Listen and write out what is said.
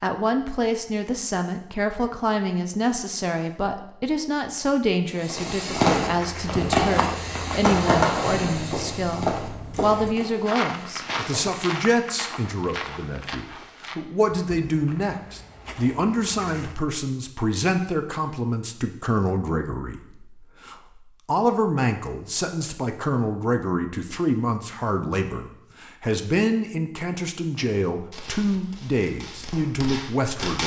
At one place near the summit careful climbing is necessary, but it is not so dangerous or difficult as to deter anyone of ordinary skill, while the views are glorious. But the suffragettes, interrupted the nephew. What did they do next? The undersigned persons present their compliments to Colonel Gregory. Oliver Mankell, sentenced by Colonel Gregory to 3 months' hard labor, has been in Canterstone jail 2 days. Continued to look westward